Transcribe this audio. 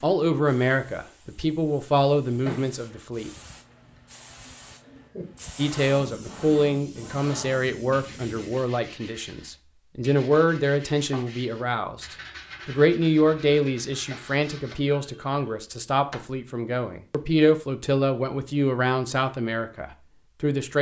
All over America, the people will follow the movements of the fleet. Details of the pulling and commissariat work under warlike conditions, and in a word, their attention will be aroused. The great New York dailies issued frantic appeals to Congress to stop the fleet from going. The torpedo flotilla went with you around South America, through the Strait